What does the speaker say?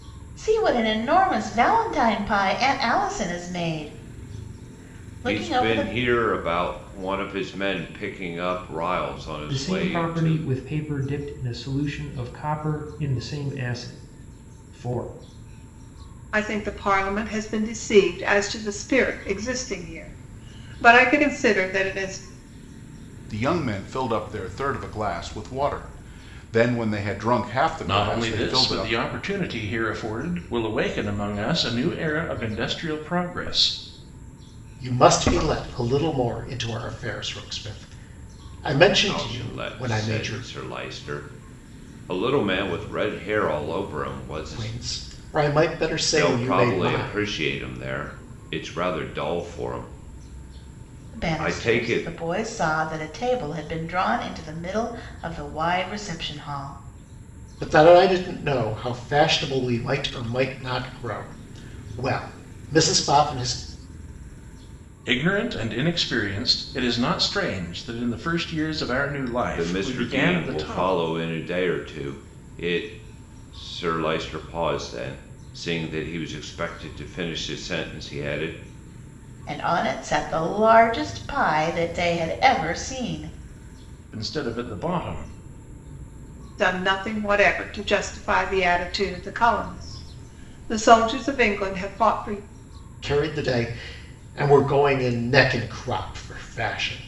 See what an enormous Valentine pie Aunt Allison has made. He's been here about one of his men picking up Riles on his way. The same property with paper dipped in a solution of copper in the same acid. 4. I think the Parliament has been deceived as to the spirit existing here, but I consider that it is... The young men filled up their third of a glass with water. Then when they had drunk half the glass, not only this, but the opportunity here afforded will awaken among us a new era of industrial progress. You must be let a little more into our affairs, Rooksmith. I mentioned to you when I made your... Sir Leicester. A little man with red hair all over him was... Prince. Or I might better say you made mine. They'll probably appreciate him there. It's rather dull for him. I take it... The boys saw that a table had been drawn into the middle of the wide reception hall. But that I didn't know how fashionable we might or might not grow. Well, Mrs. Boffin has... Ignorant and inexperienced, it is not strange that in the first years of our new life, we began at the top. Will follow in a day or two. Sir Leicester paused then, seeing that he was expected to finish his sentence, he added, and on it sat the largest pie that they had ever seen. Instead of at the bottom. Done nothing whatever to justify the attitude of the colonists. The soldiers of England have fought for... Carried the day, and we're going in neck and crop for fashion.